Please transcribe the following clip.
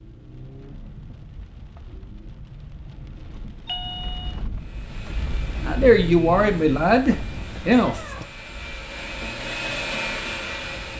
There you are, my lad. Yeah,